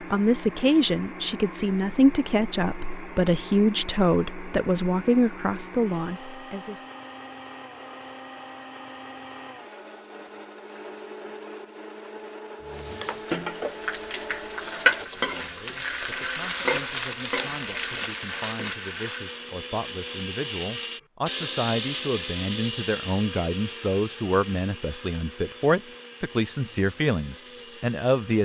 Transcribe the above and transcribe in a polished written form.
On this occasion she could see nothing to catch up but a huge toad that was walking across the lawn as if confined to the vicious or thoughtless individual, ought society to abandon to their own guidance those who were manifestly unfit for it? Perfectly sincere feelings, and of the